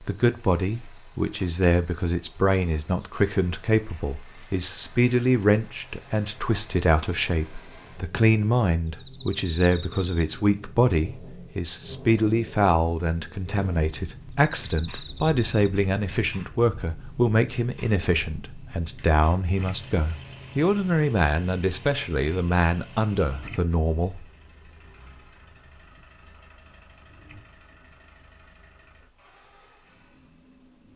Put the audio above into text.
The good body, which is there because its brain is not quick and capable, is speedily wrenched and twisted out of shape. The clean mind, which is there because of its weak body, is speedily fouled and contaminated. Accident, by disabling an efficient worker, will make him inefficient, and down he must go. The ordinary man, and especially the man under the normal,